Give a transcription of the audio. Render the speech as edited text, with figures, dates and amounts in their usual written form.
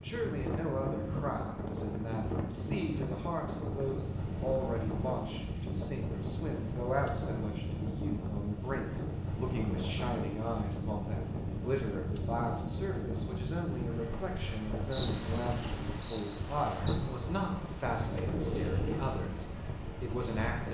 Surely in no other craft does a gnat put seed to the hearts of those already launched to sink or swim, go out so much to the youth on the brink, looking with shining eyes upon that glitter of the vast surface which is only a reflection of his own glances full of fire. It was not the fascinated stare of the others. It was an act